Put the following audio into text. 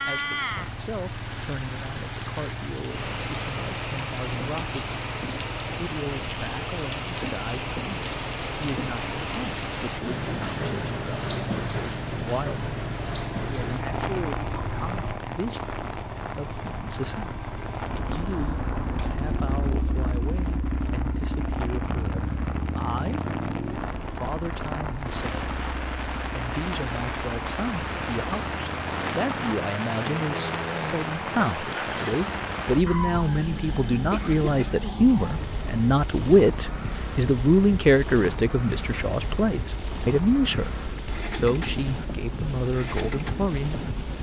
as the car itself, turning around at the cartwheel with something like 10,000 rockets, it will track along the sky to east. He is not content with brief conversations with wildlife. He has an actual concrete vision of human society. You, a half hour fly away, and disappear forever. I, Father Time himself. And these are my 12 sons, your host. That view, I imagine, is seldom found nowadays. But even now, many people do not realize that humor, and not wit, is the ruling characteristic of Mr. Shaw's plays. It amused her. So she gave the mother a golden florin